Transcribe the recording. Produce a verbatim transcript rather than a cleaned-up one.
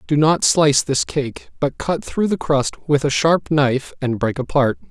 Do not slice this cake, but cut through the crust with a sharp knife and break apart.